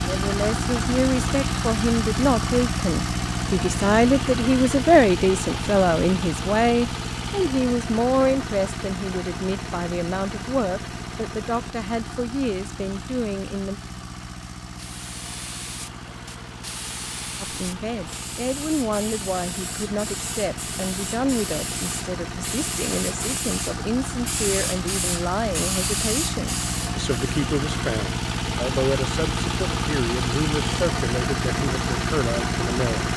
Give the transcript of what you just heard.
Nevertheless, his new respect for him did not weaken. He decided that he was a very decent fellow in his way, and he was more impressed than he would admit by the amount of work that the doctor had for years been doing in bed. Edwin wondered why he could not accept and be done with it, instead of persisting in a sequence of insincere and even lying hesitation. So the keeper was found, although at a subsequent period rumors circulated that he had returned to the mill.